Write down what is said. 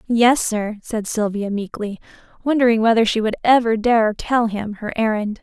"Yes, sir," said Sylvia meekly, wondering whether she would ever dare tell him her errand.